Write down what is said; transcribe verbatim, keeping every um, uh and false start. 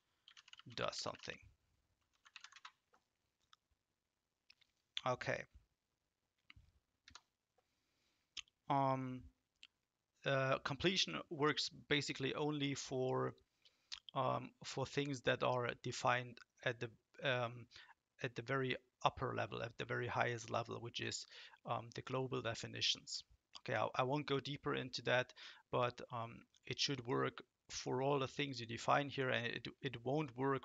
does something. Okay. Um, uh, completion works basically only for um, for things that are defined at the um, at the very upper level, at the very highest level, which is um, the global definitions. Okay, I, I won't go deeper into that, but um, it should work for all the things you define here, and it, it won't work